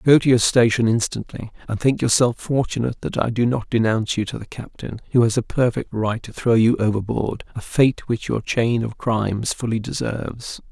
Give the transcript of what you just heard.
Go to your station instantly, and think yourself fortunate that I do not denounce you to the captain, who has a perfect right to throw you overboard, a fate which your chain of crimes fully deserves.